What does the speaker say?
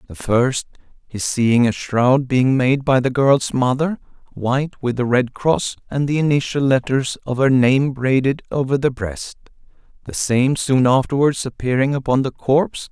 The first is seeing a shroud being made by the girl's mother, white with the red cross and the initial letters of her name braided over the breast. The same soon afterwards appearing upon the corpse,